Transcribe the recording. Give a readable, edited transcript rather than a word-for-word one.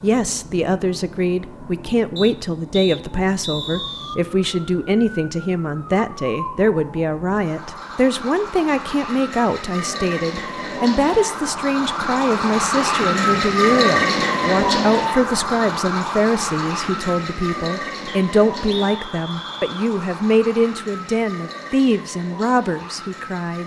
Yes, the others agreed. We can't wait till the day of the Passover. If we should do anything to him on that day, there would be a riot. There's one thing I can't make out, I stated, and that is the strange cry of my sister in her delirium. Watch out for the scribes and the Pharisees, he told the people, and don't be like them. But you have made it into a den of thieves and robbers, he cried.